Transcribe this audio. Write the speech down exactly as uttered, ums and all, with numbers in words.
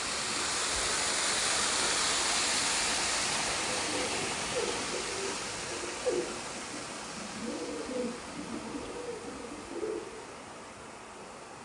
(no speech)